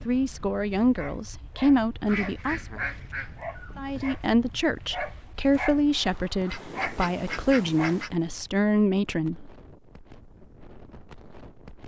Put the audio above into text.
60 young girls came out under the auspices of society and the church, carefully shepherded by a clergyman and a stern matron.